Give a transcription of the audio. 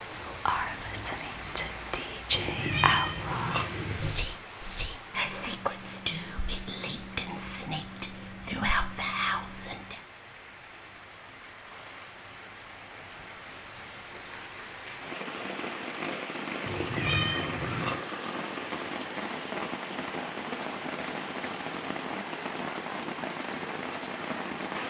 You are listening to DJ Outlaw. See, as secrets do, it leaked and sneaked throughout the house and